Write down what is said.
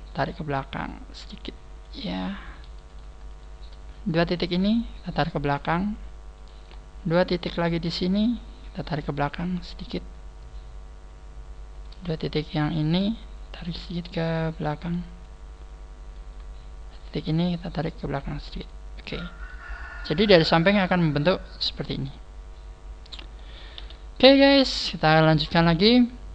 tarik ke belakang sedikit ya. 2 titik ini kita tarik ke belakang, 2 titik lagi di sini kita tarik ke belakang sedikit, 2 titik yang ini tarik sedikit ke belakang, titik ini kita tarik ke belakang sedikit. Oke. Jadi dari samping akan membentuk seperti ini. Oke guys, kita lanjutkan lagi.